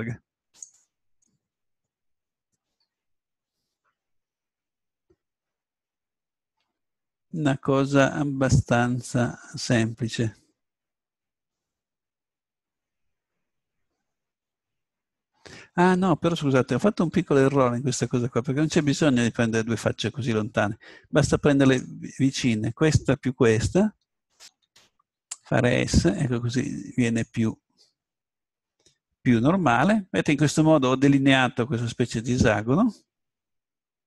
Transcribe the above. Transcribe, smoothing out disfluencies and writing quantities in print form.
Una cosa abbastanza semplice. Ah no, però scusate, ho fatto un piccolo errore in questa cosa qua, perché non c'è bisogno di prendere due facce così lontane, basta prenderle vicine, questa più questa, fare S, ecco così viene più normale. Vedete, in questo modo ho delineato questa specie di esagono,